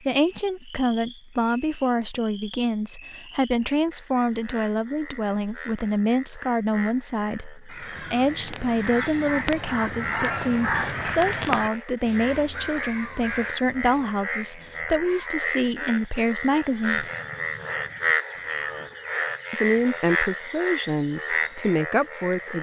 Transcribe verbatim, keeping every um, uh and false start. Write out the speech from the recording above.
The ancient convent, long before our story begins, had been transformed into a lovely dwelling with an immense garden on one side, edged by a dozen little brick houses that seemed so small that they made us children think of certain doll houses that we used to see in the Paris magazines. And persuasions to make up for its